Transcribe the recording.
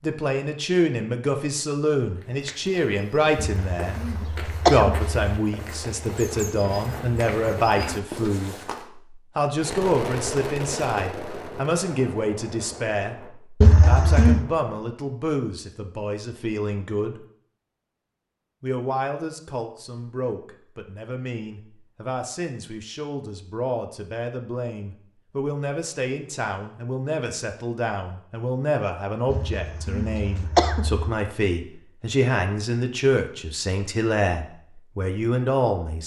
They're playing a tune in McGuffey's saloon, and it's cheery and bright in there. God, but I'm weak since the bitter dawn, and never a bite of food. I'll just go over and slip inside. I mustn't give way to despair. Perhaps I can bum a little booze if the boys are feeling good. We are wild as colts unbroke, but never mean. Of our sins we've shoulders broad to bear the blame. But we'll never stay in town, and we'll never settle down, and we'll never have an object or an aim. Took my fee, and she hangs in the church of Saint Hilaire, where you and all may